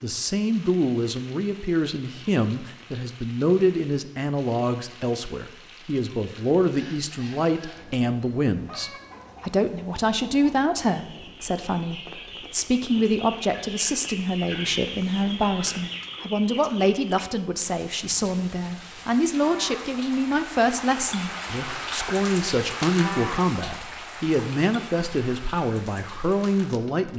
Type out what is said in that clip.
The same dualism reappears in him that has been noted in his analogues elsewhere. He is both Lord of the Eastern Light and the winds. "I don't know what I should do without her," said Fanny, speaking with the object of assisting her ladyship in her embarrassment. "I wonder what Lady Lufton would say if she saw me there, and his lordship giving me my first lesson." Scorning such unequal combat, he had manifested his power by hurling the lightning